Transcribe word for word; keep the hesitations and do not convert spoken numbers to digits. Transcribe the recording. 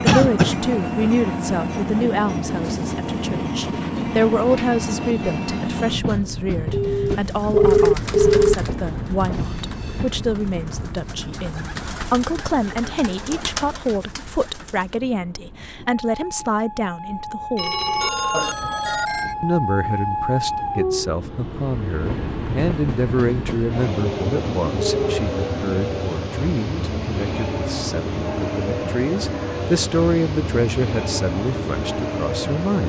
The village, too, renewed itself with the new almshouses and a church. There were old houses rebuilt, and fresh ones reared, and all are ours, except the Why Not?, which still remains the Duchy Inn. Uncle Clem and Henny each caught hold of the foot of Raggedy Andy and let him slide down into the hole. The number had impressed itself upon her, and endeavoring to remember what it was she had heard or dreamed connected with seven coconut trees, the story of the treasure had suddenly flashed across her mind.